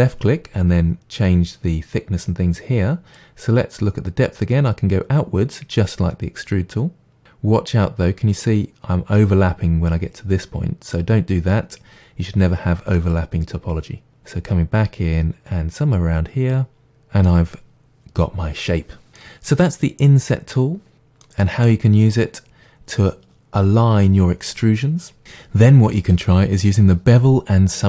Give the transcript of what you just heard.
left click and then change the thickness and things here. So let's look at the depth again. I can go outwards just like the extrude tool. Watch out though, can you see I'm overlapping when I get to this point? So don't do that. You should never have overlapping topology. So coming back in and somewhere around here, and I've got my shape. So that's the inset tool and how you can use it to align your extrusions. Then what you can try is using the bevel and